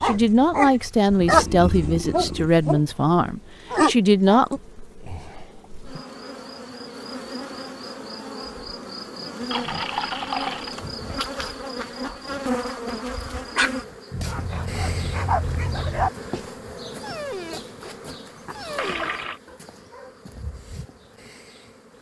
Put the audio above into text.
She did not like Stanley's stealthy visits to Redmond's farm. She did not...